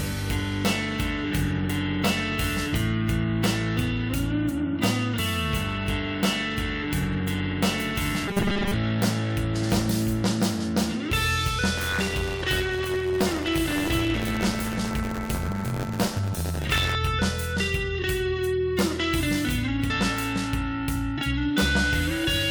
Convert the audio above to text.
(no speech)